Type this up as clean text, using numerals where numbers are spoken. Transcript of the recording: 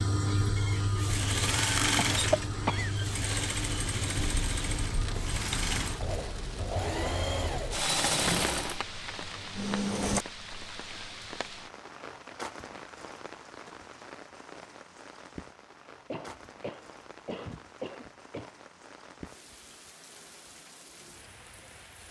(no speech)